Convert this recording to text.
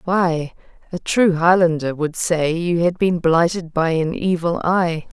Why, a true Highlander would say you had been blighted by an evil eye.